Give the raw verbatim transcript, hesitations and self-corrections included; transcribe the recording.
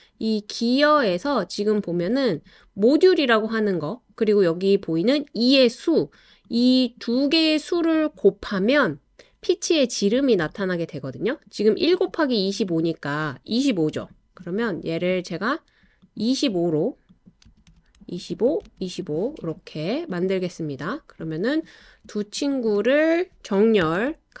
이 기어에서 지금 보면은 모듈이라고 하는 거, 그리고 여기 보이는 이의 수, 이 두 개의 수를 곱하면 피치의 지름이 나타나게 되거든요. 지금 일 곱하기 이십오니까 이십오죠. 그러면 얘를 제가 이십오로 이십오, 이십오 이렇게 만들겠습니다. 그러면은 두 친구를 정렬